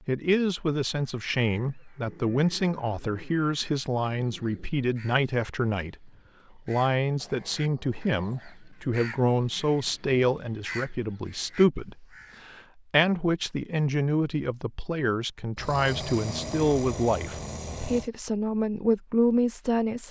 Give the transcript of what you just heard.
It is with a sense of shame that the wincing author hears his lines repeated night after night, lines that seem to him to have grown so stale and disreputably stupid, and which the ingenuity of the players contrives to instill with life. He takes the moment with gloomy sternness,